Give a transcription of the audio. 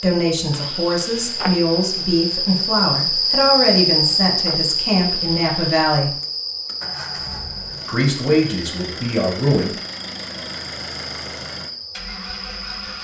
Donations of horses, mules, beef, and flour had already been sent to his camp in Napa Valley. Priest wages would be our ruin.